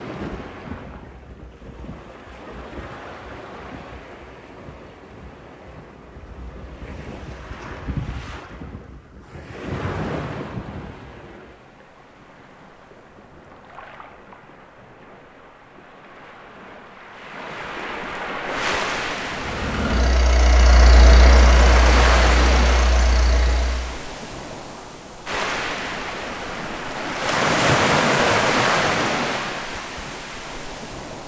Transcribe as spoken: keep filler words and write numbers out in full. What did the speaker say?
(no speech)